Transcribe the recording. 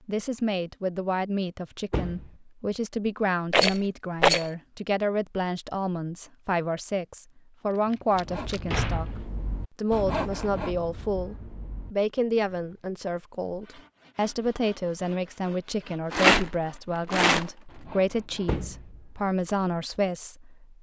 This is made with the white meat of chicken, which is to be ground in a meat grinder, together with blanched almonds, 5 or 6, for 1 quart of chicken stock. The mold must not be all full. Bake in the oven and serve cold. Hash the potatoes and mix them with chicken or turkey breast well ground, grated cheese, Parmesan or Swiss,